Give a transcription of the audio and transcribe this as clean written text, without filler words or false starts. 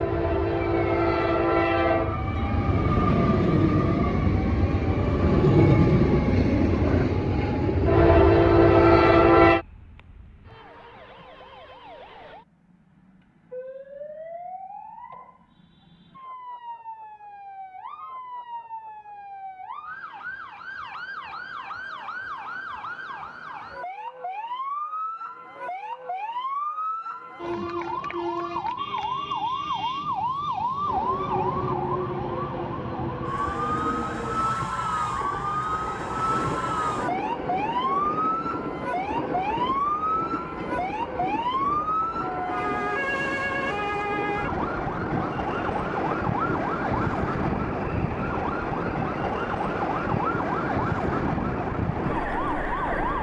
(no speech)